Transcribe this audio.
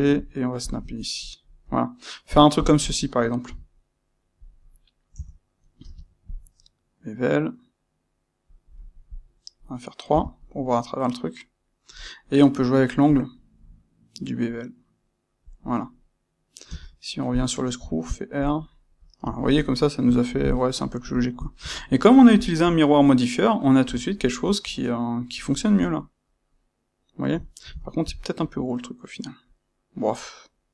et on va snapper ici. Voilà. Faire un truc comme ceci, par exemple. Level. On va faire 3, pour voir à travers le truc. Et on peut jouer avec l'angle du bevel. Voilà. Si on revient sur le screw, on fait R. Voilà, vous voyez, comme ça nous a fait... Ouais, c'est un peu plus logique, quoi. Et comme on a utilisé un miroir modifier, on a tout de suite quelque chose qui fonctionne mieux, là. Vous voyez? Par contre, c'est peut-être un peu gros, le truc, au final. Bref.